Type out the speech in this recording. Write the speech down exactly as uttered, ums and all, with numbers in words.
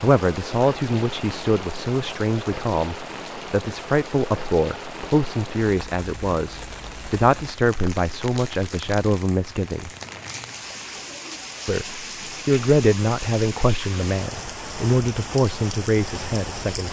However, the solitude in which he stood was so strangely calm that this frightful uproar, close and furious as it was, did not disturb him by so much as the shadow of a misgiving. He regretted not having questioned the man, in order to force him to raise his head a second